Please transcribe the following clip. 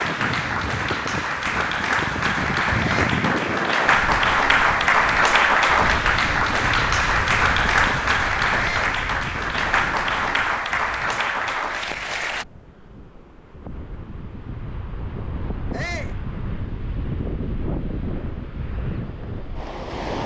(no speech)